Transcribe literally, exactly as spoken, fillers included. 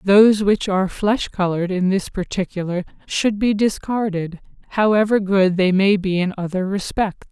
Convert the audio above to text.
Those which are flesh-colored in this particular should be discarded, however good they may be in other respects.